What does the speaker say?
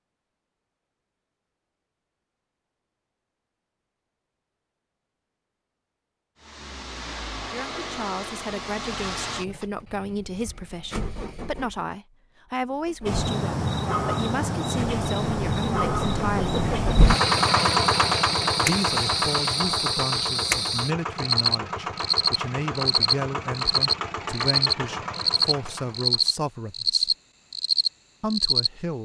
Your Uncle Charles has had a grudge against you for not going into his profession, but not I. I have always wished you well, but you must consume yourself in your own legs entirely. These are the 4 useful branches of military knowledge, which enable the Yellow Emperor to vanquish 4 several sovereigns. Come to a hill